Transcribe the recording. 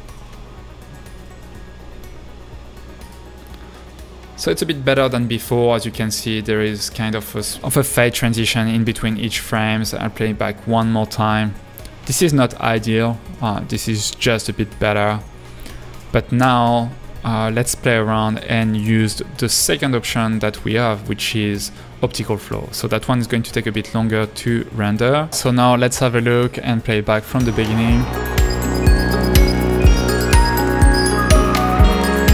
So it's a bit better than before. As you can see, there is kind of a fade transition in between each frames. I'll play it back one more time. This is not ideal, this is just a bit better. But now let's play around and use the second option that we have, which is optical flow. So that one is going to take a bit longer to render. So now let's have a look and play back from the beginning.